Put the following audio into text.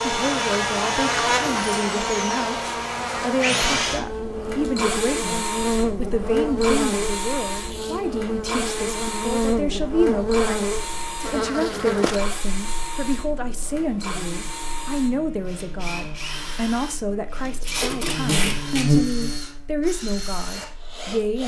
Hey, I'll be fine giving the whole mouth. They are puffed up, even to greatness, with the vain dreams of the world. Why do you teach this people that there shall be no Christ, to interrupt their rejoicings? For behold, I say unto you, I know there is a God, and also that Christ shall come. And to me, there is no God, yea,